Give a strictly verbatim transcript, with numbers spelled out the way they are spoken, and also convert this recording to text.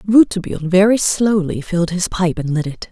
Rouletabille very slowly filled his pipe and lit it.